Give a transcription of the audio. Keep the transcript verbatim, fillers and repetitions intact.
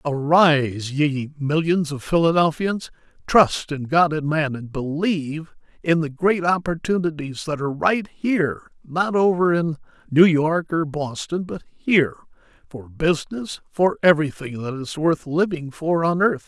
Arise, ye millions of Philadelphians, trust in God and man, and believe in the great opportunities that are right here, not over in New York or Boston, but here, for business, for everything that is worth living for on earth.